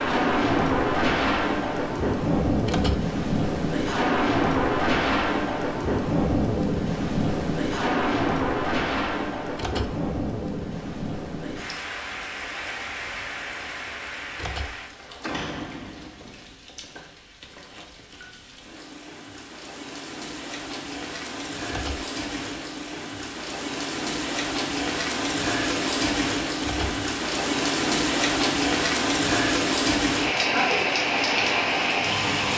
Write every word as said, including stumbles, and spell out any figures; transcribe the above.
Okay.